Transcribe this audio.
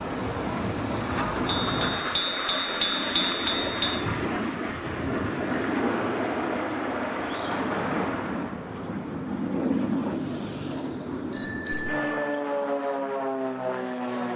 (no speech)